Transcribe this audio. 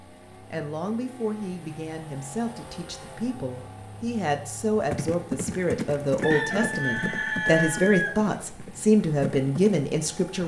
And long before he began himself to teach the people, he had so absorbed the spirit of the Old Testament that his very thoughts seem to have been given in Scripture